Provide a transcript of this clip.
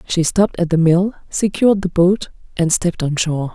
She stopped at the mill, secured the boat, and stepped on shore.